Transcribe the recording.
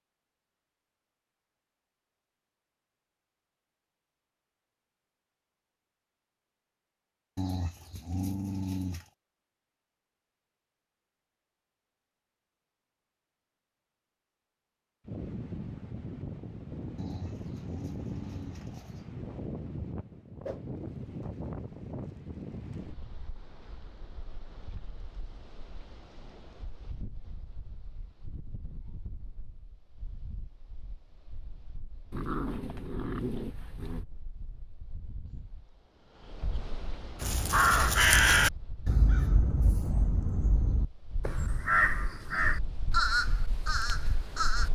(no speech)